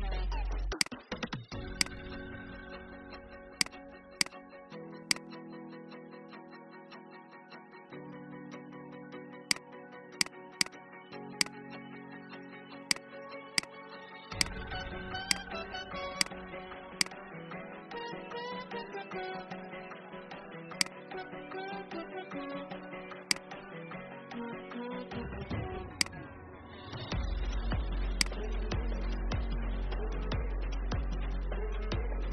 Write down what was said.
(no speech)